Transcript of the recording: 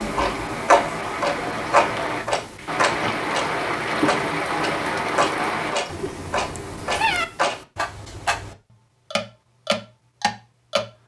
(no speech)